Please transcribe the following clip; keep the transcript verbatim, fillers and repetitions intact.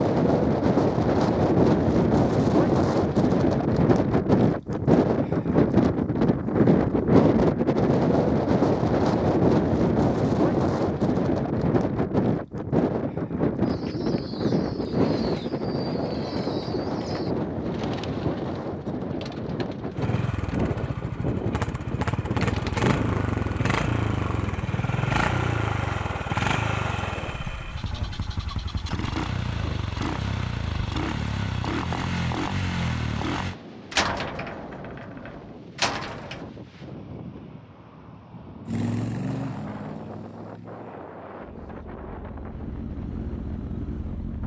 (no speech)